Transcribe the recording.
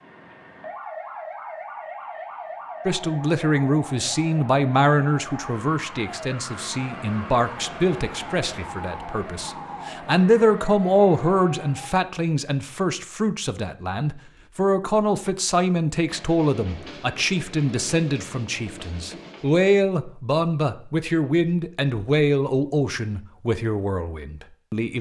Crystal glittering roof is seen by mariners who traverse the extensive sea in barks built expressly for that purpose. And thither come all herds and fatlings and first fruits of that land, for O'Connell Fitzsimon takes toll of them, a chieftain descended from chieftains. Wail, Bonba, with your wind, and wail, O ocean, with your whirlwind.